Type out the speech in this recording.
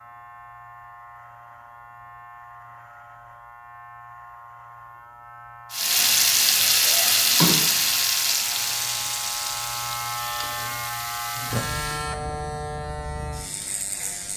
(no speech)